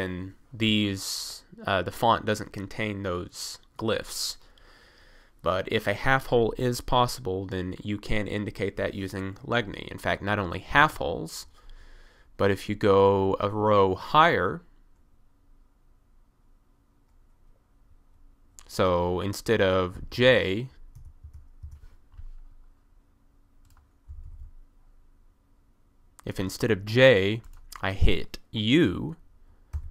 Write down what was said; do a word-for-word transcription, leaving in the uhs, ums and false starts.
and these uh, the font doesn't contain those glyphs. But if a half hole is possible, then you can indicate that using Legny. In fact, not only half holes, but if you go a row higher, so instead of J, if instead of J I hit U,